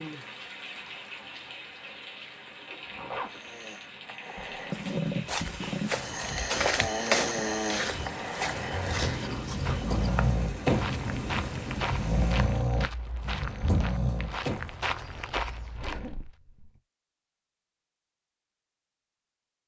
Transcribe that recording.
(no speech)